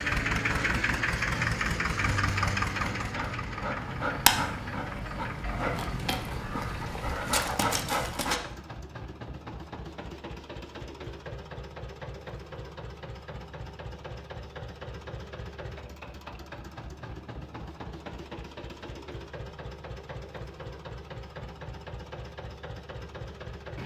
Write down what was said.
(no speech)